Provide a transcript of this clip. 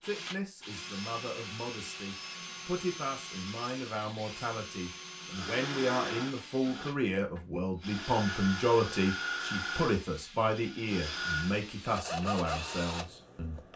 Sickness is the mother of modesty, putteth us in mind of our mortality, and when we are in the full career of worldly pomp and jollity, she putteth us by the ear, and maketh us know ourselves.